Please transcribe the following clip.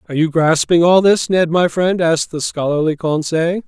"Are you grasping all this, Ned, my friend?" asked the scholarly Conseil.